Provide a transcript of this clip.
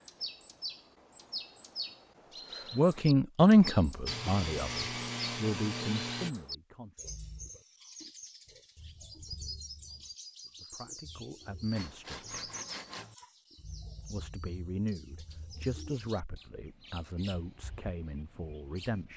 Working unencumbered by the others will be continually conscious. The practical administrator was to be renewed just as rapidly as the notes came in for redemption.